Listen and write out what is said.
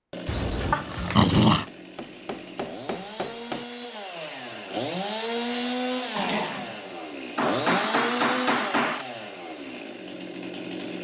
(no speech)